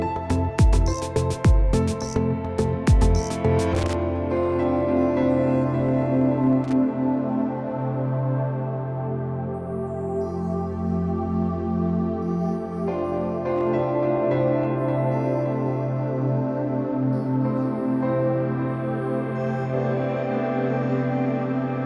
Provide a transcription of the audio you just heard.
(no speech)